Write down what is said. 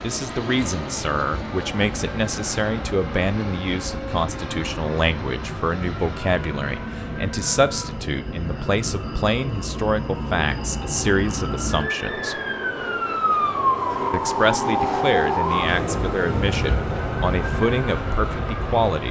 This is the reason, sir, which makes it necessary to abandon the use of constitutional language for a new vocabulary, and to substitute in the place of plain historical facts a series of assumptions, expressly declared in the acts for their admission, on a footing of perfect equality